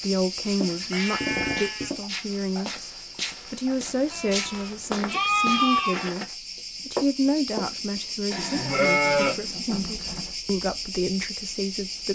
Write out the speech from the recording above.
The old king was much vexed on hearing this, but he was so certain of his son's exceeding cleverness that he had no doubt matters were exactly as he had represented. Up with the intricacies of the